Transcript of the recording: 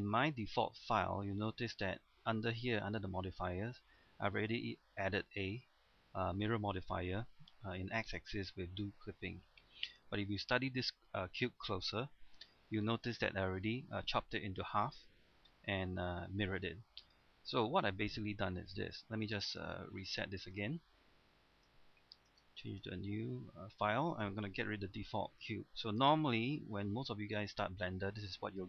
In my default file, you notice that under here, under the modifiers, I've already added a mirror modifier in x-axis with do clipping. But if you study this cube closer, you notice that I already chopped it into half and mirrored it. So what I've basically done is this. Let me just reset this again. Change to a new file. I'm going to get rid of the default cube. So normally when most of you guys start Blender, this is what you'll